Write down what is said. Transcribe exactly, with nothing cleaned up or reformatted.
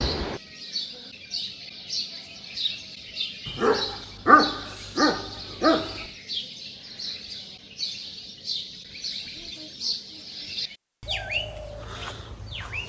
(no speech)